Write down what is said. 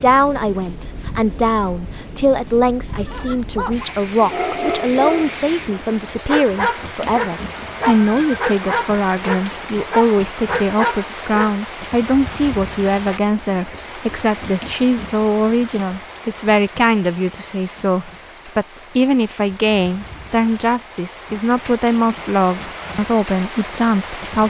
Down I went, and down, till at length I seemed to reach a rock which alone saved me from disappearing forever. I know you say that for argument you always take the opposite ground. I don't see what you have against her, except that she's so original. It's very kind of you to say so, but even if I gain, stern justice is not what I most love. Not open, it jumped. How